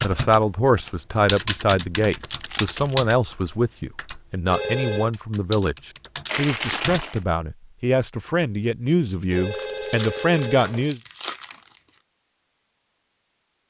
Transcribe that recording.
and a saddled horse was tied up beside the gate, so someone else was with you, and not anyone from the village. He was distressed about it. He asked a friend to get news of you, and the friend got news.